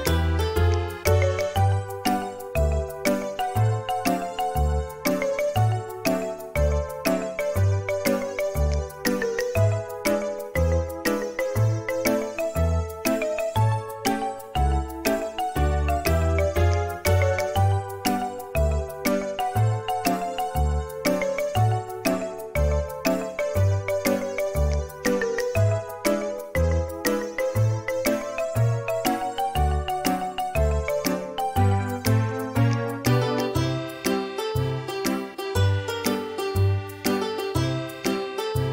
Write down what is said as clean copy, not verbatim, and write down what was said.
(no speech)